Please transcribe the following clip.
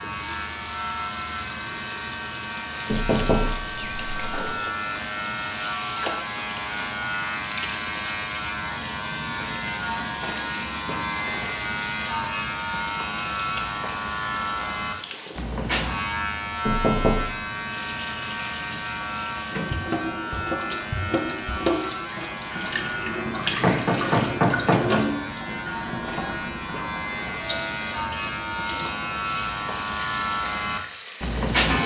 (no speech)